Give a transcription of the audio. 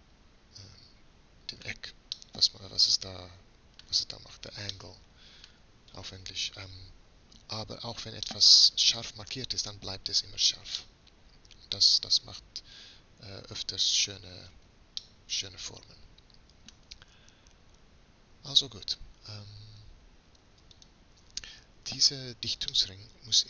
dem Eck, was es da macht, der Angle aufwendig. Aber auch wenn etwas scharf markiert ist, dann bleibt es immer scharf. Das macht öfters schöne Formen. Also gut. Dieser Dichtungsring muss